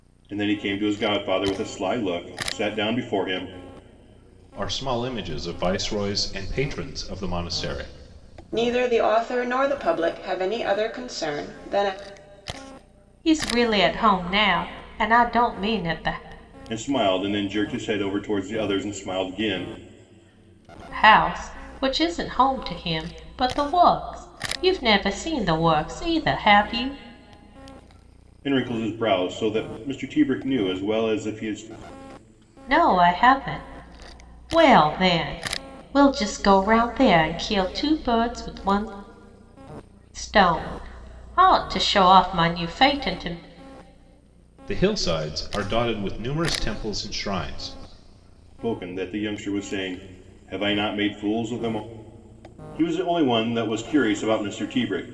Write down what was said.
And then he came to his godfather with a sly look, sat down before him. Are small images of viceroys and patrons of the monastery. Neither the author nor the public have any other concern than He's really at home now, and I don't mean it and smiled, and then jerked his head over towards the others and smiled again. House, which isn't home to him, but the works. You've never seen the works either, have you? And wrinkled his brows so that Mr. Tebrick knew as well as if he had... No, I haven't. Well, then, we'll just go round there and kill 2 birds with 1 stone. I ought to show off my new phaeton to... The hillsides are dotted with numerous temples and shrines. Spoken that the youngster was saying, have I not made fools of them all? He was the only one that was curious about Mr. Tebrick.